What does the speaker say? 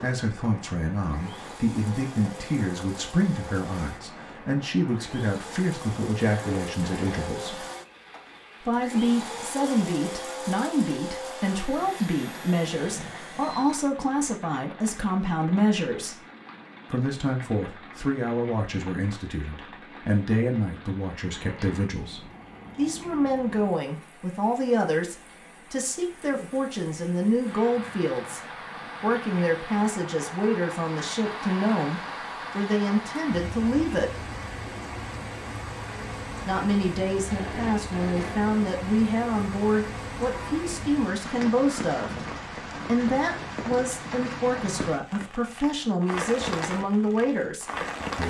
As her thoughts ran on, the indignant tears would spring to her eyes, and she would spit out fierce little ejaculations at intervals. 5-beat, 7-beat, 9-beat, and 12-beat measures are also classified as compound measures. From this time forth, 3-hour watches were instituted, and day and night the watchers kept their vigils. These were men going, with all the others, to seek their fortunes in the new gold fields, working their passage as waiters on the ship to Nome, where they intended to leave it. Not many days had passed when we found that we had on board what few steamers can boast of, and that was an orchestra of professional musicians among the waiters.